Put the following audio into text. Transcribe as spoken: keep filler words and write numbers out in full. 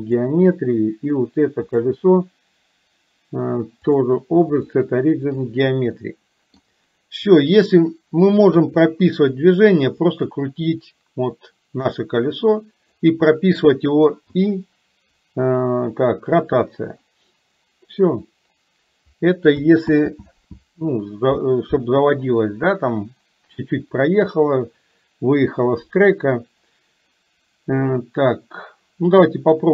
геометрии. И вот это колесо тоже область, это ритм геометрии. Все, если мы можем прописывать движение, просто крутить вот наше колесо и прописывать его и э, как ротация. Все. Это если, ну, за, чтобы заводилось, да, там чуть-чуть проехало, выехало с трека. Э, так, ну давайте попробуем.